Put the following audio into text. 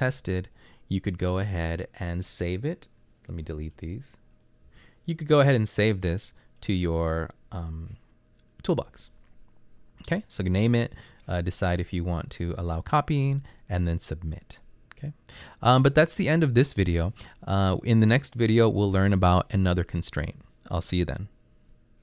tested, you could go ahead and save it. Let me delete these. You could go ahead and save this to your toolbox. Okay, so name it, decide if you want to allow copying, and then submit. Okay, but that's the end of this video. In the next video, we'll learn about another constraint. I'll see you then.